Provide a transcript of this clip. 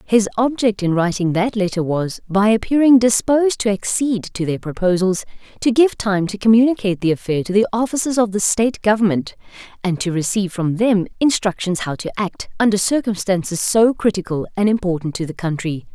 His object in writing that letter was, by appearing disposed to accede to their proposals, to give time to communicate the affair to the officers of the state government and to receive from them instructions how to act under circumstances so critical and important to the country.